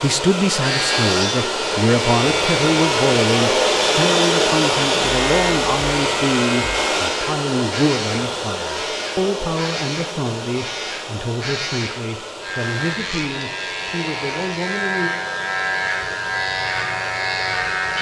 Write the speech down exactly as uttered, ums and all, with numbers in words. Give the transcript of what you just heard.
He stood beside a stove, whereupon a kettle was boiling, stirring the contents of a long iron spoon, and piling wood on the fire. All power and authority, and told her frankly that in his opinion she was the one woman in